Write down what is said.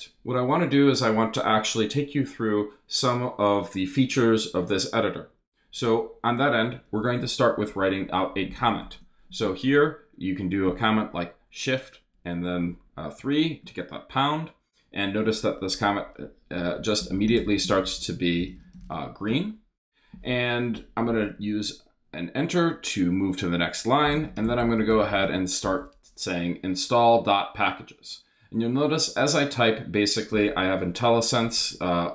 What I want to do is I want to actually take you through some of the features of this editor. So on that end, we're going to start with writing out a comment. So here you can do a comment like shift and then 3 to get that pound. And notice that this comment just immediately starts to be green. And I'm going to use an enter to move to the next line. And then I'm going to go ahead and start saying install.packages. And you'll notice as I type, basically I have IntelliSense